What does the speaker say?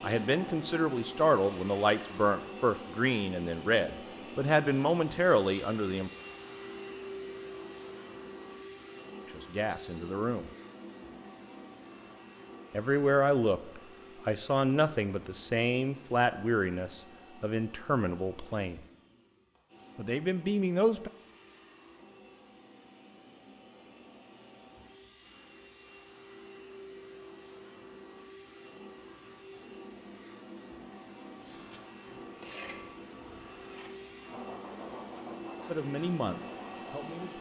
I had been considerably startled when the lights burnt first green and then red, but had been momentarily under the gas into the room. Everywhere I looked, I saw nothing but the same flat weariness of interminable plain. But they've been beaming those of many months helped me to